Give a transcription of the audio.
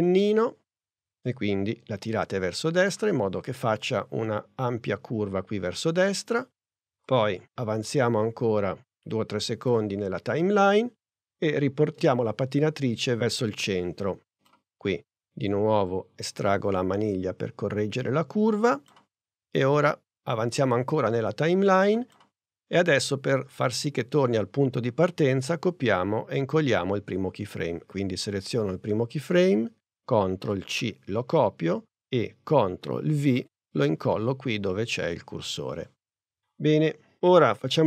pennino e quindi la tirate verso destra in modo che faccia una ampia curva qui verso destra. Poi avanziamo ancora 2 o 3 secondi nella timeline e riportiamo la pattinatrice verso il centro. Qui di nuovo estraggo la maniglia per correggere la curva e ora avanziamo ancora nella timeline e adesso per far sì che torni al punto di partenza copiamo e incolliamo il primo keyframe. Quindi seleziono il primo keyframe, CTRL-C lo copio e CTRL-V lo incollo qui dove c'è il cursore. Bene, ora facciamo